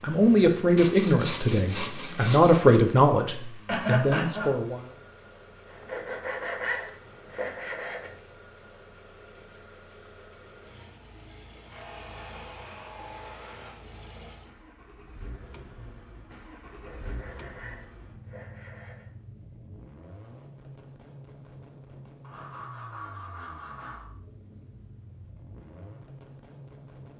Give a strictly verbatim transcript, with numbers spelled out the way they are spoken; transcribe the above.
I'm only afraid of ignorance today. I'm not afraid of knowledge. And then for a while.